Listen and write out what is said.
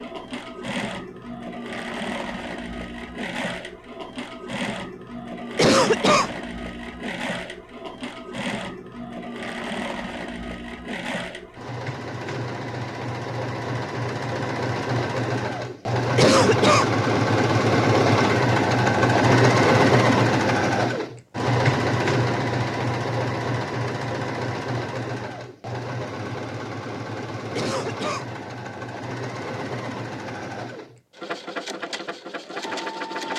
(no speech)